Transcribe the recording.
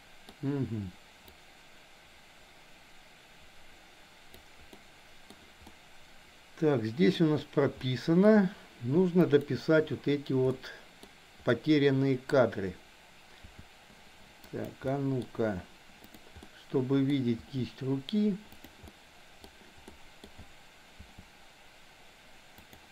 Так, здесь у нас прописано, нужно дописать вот эти вот потерянные кадры. Так, а ну-ка, чтобы видеть кисть руки.